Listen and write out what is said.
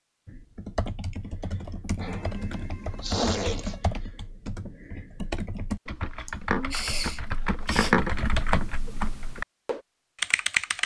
(no speech)